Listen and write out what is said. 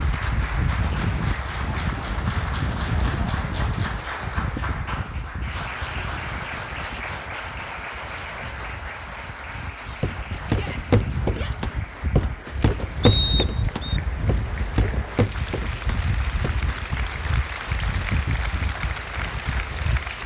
(no speech)